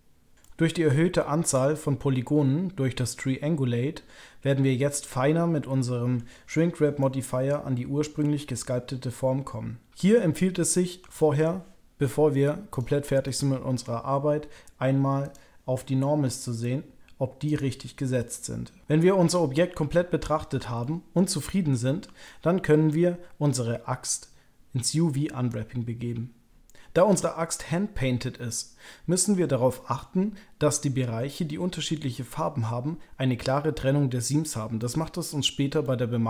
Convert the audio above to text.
Durch die erhöhte Anzahl von Polygonen durch das Triangulate werden wir jetzt feiner mit unserem Shrink-Wrap Modifier an die ursprünglich gesculptete Form kommen. Hier empfiehlt es sich vorher, bevor wir komplett fertig sind mit unserer Arbeit, einmal auf die Normals zu sehen, ob die richtig gesetzt sind. Wenn wir unser Objekt komplett betrachtet haben und zufrieden sind, dann können wir unsere Axt ins UV-Unwrapping begeben. Da unsere Axt handpainted ist, müssen wir darauf achten, dass die Bereiche, die unterschiedliche Farben haben, eine klare Trennung der Seams haben. Das macht es uns später bei der Bemalung